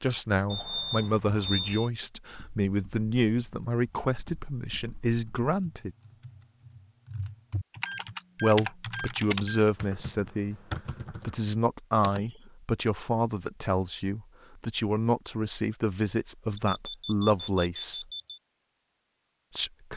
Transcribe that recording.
Just now, my mother has rejoiced me with the news that my requested permission is granted. Well, but you observe, miss, said he, that it is not I, but your father that tells you that you are not to receive the visits of that Lovelace.